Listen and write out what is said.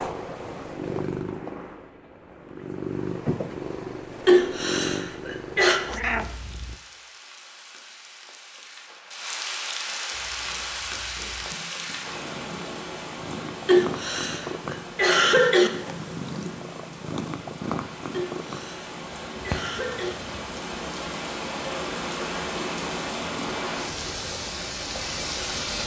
(no speech)